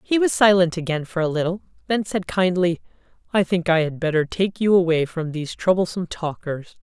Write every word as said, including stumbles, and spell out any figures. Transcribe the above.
He was silent again for a little, then said kindly, "I think I had better take you away from these troublesome talkers."